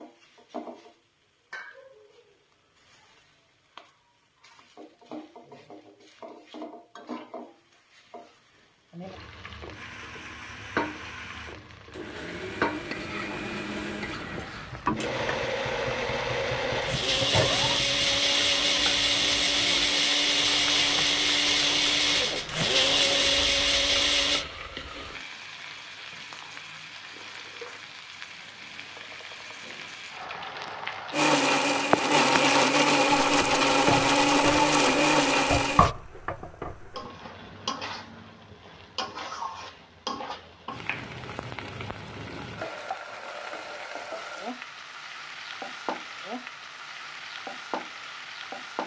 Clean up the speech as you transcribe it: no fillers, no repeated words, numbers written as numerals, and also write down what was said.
(no speech)